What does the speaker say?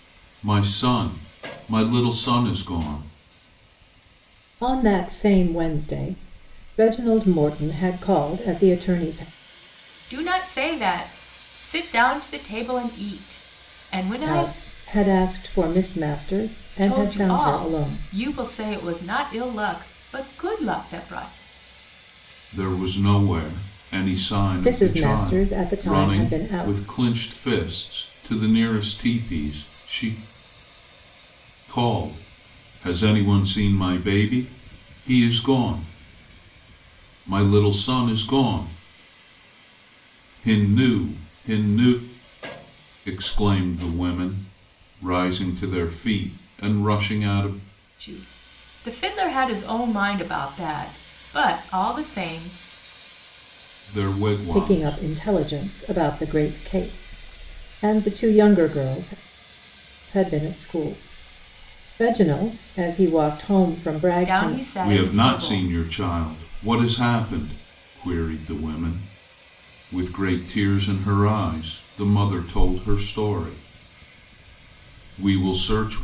My son, my little son is gone. On that same Wednesday, Reginald Morton had called at the attorney's house. Do not say that. Sit down to the table and eat. And when I had asked for Miss Masters and had found her alone. You will say it was not ill luck, but good luck that brought you. There was nowhere any sign of the child. Mrs. Masters at the time had been out with clenched fists to the nearest teepees. She called, "Has anyone seen my baby? He is gone. My little son is gone." "Hinnu, Hinnu," exclaimed the women, rising to their feet and rushing out of. The fiddler had his own mind about that, but all the same, their wigwam, picking up intelligence about the great case, and the two younger girls had been at school. Reginald, as he walked home from Bragton, "We have not seen your child. What has happened?" queried the women. With great tears in her eyes, the mother told her story. "We will search